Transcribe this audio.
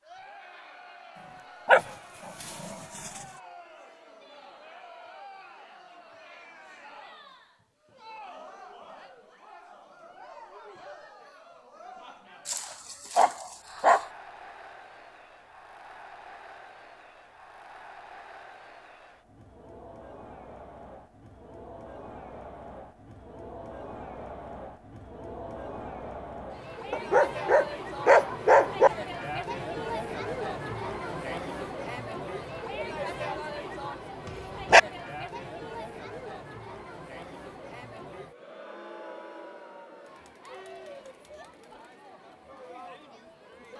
(no speech)